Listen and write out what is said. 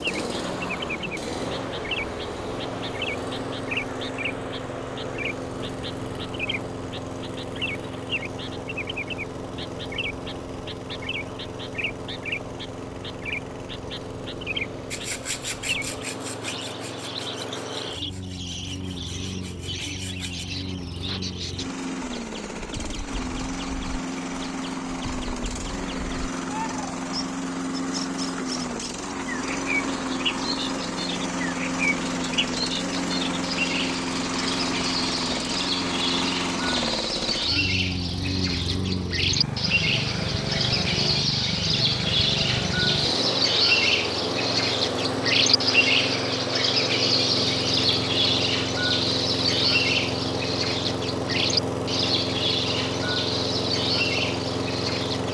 (no speech)